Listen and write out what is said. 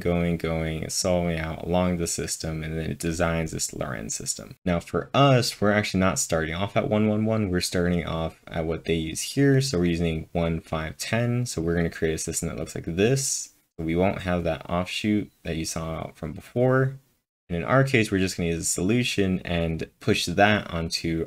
going, solving out along the system, and then it designs this Lorenz system. Now for us, we're actually not starting off at 1, 1, 1. We're starting off at what they use here. So we're using 1, 5, 10. So we're going to create a system that looks like this. So we won't have that offshoot that you saw from before. And in our case, we're just going to use a solution and push that onto